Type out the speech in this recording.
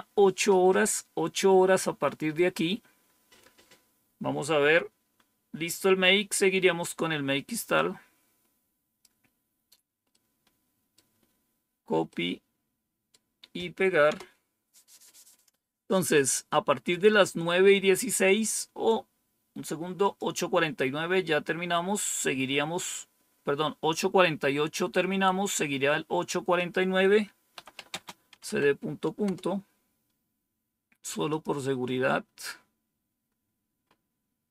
8 horas a partir de aquí. Vamos a ver. Listo el make. Seguiríamos con el make install. Copy y pegar. Entonces, a partir de las 9:16 o un segundo, 8:49 ya terminamos, seguiríamos, perdón, 8:48 terminamos, seguiría el 8:49, cd punto, solo por seguridad.